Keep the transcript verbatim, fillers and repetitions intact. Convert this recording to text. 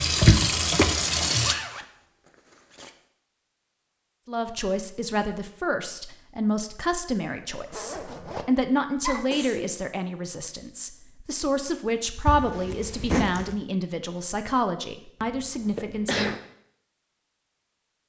Love choice is rather the first and most customary choice, and that not until later is there any resistance, the source of which probably is to be found in the individual's psychology. Neither significance